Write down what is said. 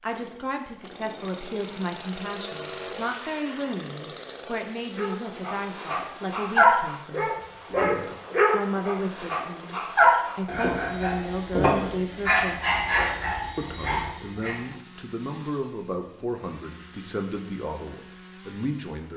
I described his successful appeal to my compassion, not very willingly, for it made me look, as I thought, like a weak person. My mother whispered to me. I thanked the little mill girl and gave her a kiss. For time, and then to the number of about 400 descended the Ottawa, and we joined